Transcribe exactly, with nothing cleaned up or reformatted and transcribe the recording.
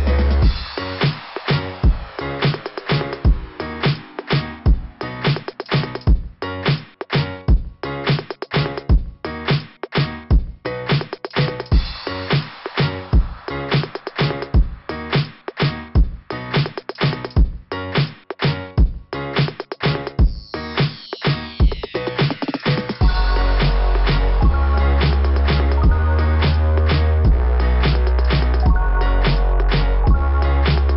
(no speech)